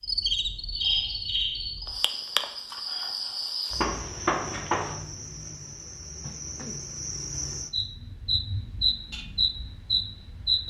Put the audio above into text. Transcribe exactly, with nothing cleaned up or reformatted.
(no speech)